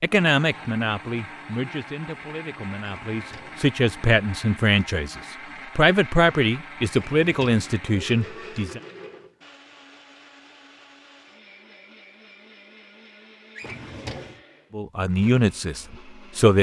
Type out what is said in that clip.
Economic monopoly merges into political monopolies, such as patents and franchises. Private property is the political institution designed. On the unit system, so that